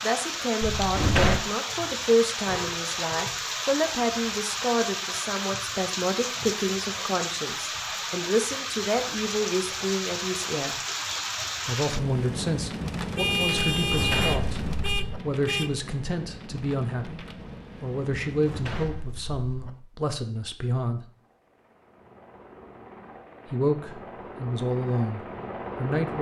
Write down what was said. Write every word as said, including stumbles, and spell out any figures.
Thus it came about that, not for the first time in his life, Philip Haddon discarded the somewhat spasmodic pickings of conscience, and listened to that evil whispering at his ear. I've often wondered since, what was her deepest thought, whether she was content to be unhappy, or whether she lived in hope of some blessedness beyond. He woke and was all alone. Her night